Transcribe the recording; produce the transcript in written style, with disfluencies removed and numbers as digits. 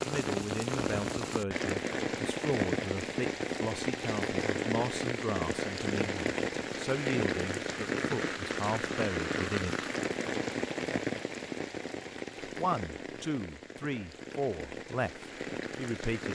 middle within the belt of verdure is floored with a thick, glossy carpet of moss and grass intermingled, so yielding that the foot is half buried within it. 1, 2, 3, 4, left, he repeated